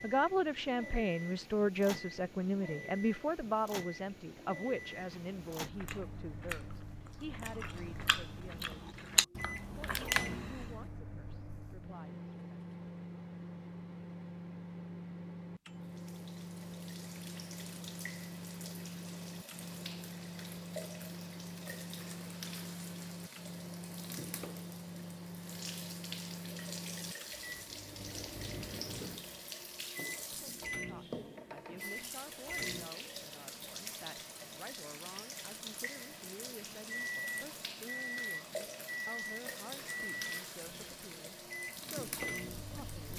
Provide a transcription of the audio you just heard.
A goblet of champagne restored Joseph's equanimity, and before the bottle was emptied, of which, as an invalid, he took 2/3, he had agreed to take the young lady to the "Who wants a purse?" replied Mr. Right or wrong, I consider Miss Amelia Sedley the first singer in the world. How her heart beats when Joseph appears. Joseph, talk to me.